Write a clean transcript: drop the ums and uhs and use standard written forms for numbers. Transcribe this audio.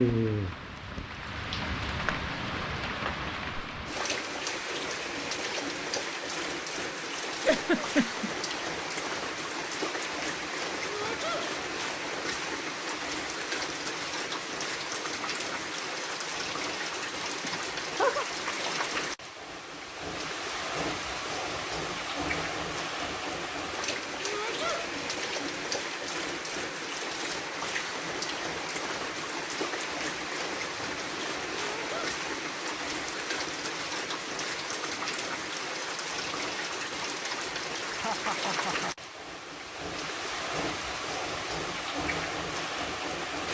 (no speech)